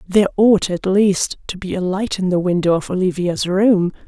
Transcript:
There ought at least to be a light in the window of Olivia's room,